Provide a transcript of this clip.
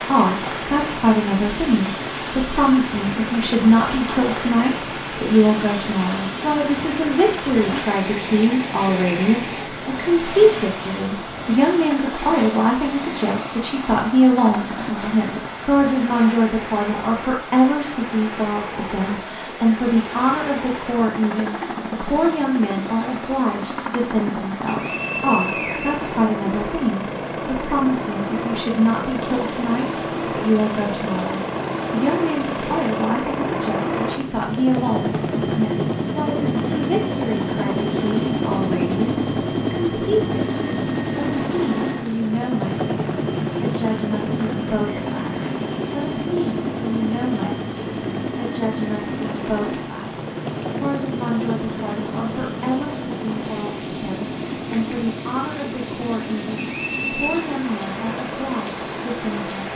Oh, that's quite another thing. But promise me that you should not be killed tonight, that you will go tomorrow. Why, this is a victory, cried the king, all radiant. A complete victory. The young man departed, laughing at the joke, which he thought he alone could comprehend. Lords of Monsieur de Parma are forever seeking quarrels with them, and for the honor of the corps even, the poor young men are obliged to defend themselves. Ah, that's quite another thing. But promise me that you should not be killed tonight, that you will go tomorrow. The young man departed, laughing at the joke, which he thought he alone could comprehend. Why, this is a victory, cried the king, all radiant. A complete victory. Let us see, for you know, my dear, a judge must take both sides. Let us see, for you know, my dear, a judge must take both sides. Lords of Monsieur de Parma are forever seeking quarrels with them, and for the honor of the corps even, the poor young men are obliged to defend themselves.